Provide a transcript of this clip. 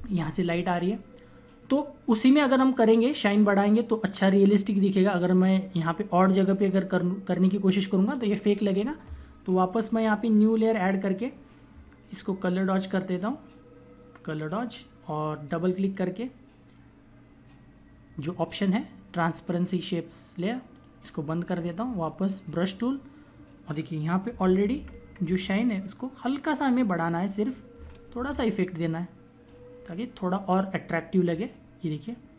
यहाँ से लाइट आ रही है, तो उसी में अगर हम करेंगे शाइन बढ़ाएंगे तो अच्छा रियलिस्टिक दिखेगा। अगर मैं यहाँ पे और जगह पे अगर करने की कोशिश करूँगा तो ये फेक लगेगा। तो वापस मैं यहाँ पे न्यू लेयर ऐड करके इसको कलर डॉज कर देता हूँ, कलर डॉज, और डबल क्लिक करके जो ऑप्शन है ट्रांसपेरेंसी शेप्स लेयर, इसको बंद कर देता हूँ। वापस ब्रश टूल, और देखिए यहाँ पे ऑलरेडी जो शाइन है उसको हल्का सा हमें बढ़ाना है, सिर्फ थोड़ा सा इफेक्ट देना है ताकि थोड़ा और अट्रैक्टिव लगे। ये देखिए